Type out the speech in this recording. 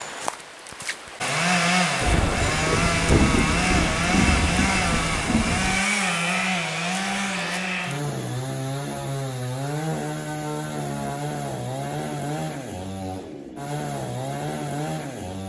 (no speech)